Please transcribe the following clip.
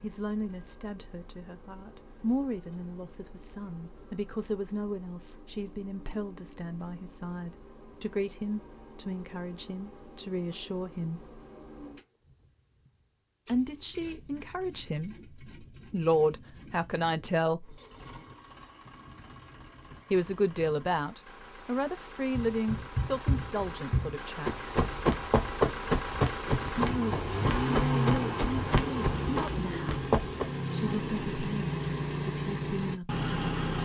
His loneliness stabbed her to her heart, more even than the loss of her son, and because there was no one else she had been impelled to stand by his side, to greet him, to encourage him, to reassure him. And did she encourage him? Lord, how can I tell? He was a good deal about, a rather free-living, self-indulgent sort of chap. No, not now. She looked up at him, the tears streaming up her face.